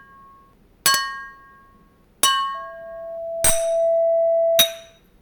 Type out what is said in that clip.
(no speech)